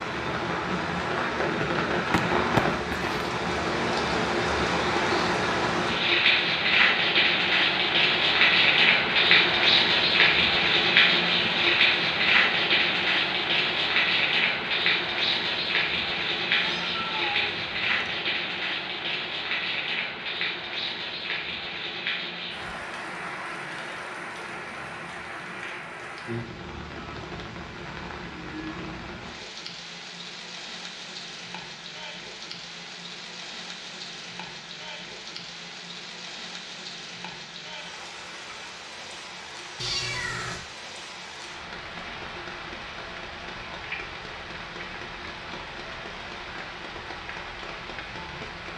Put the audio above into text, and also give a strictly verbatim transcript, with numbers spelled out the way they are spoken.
(no speech)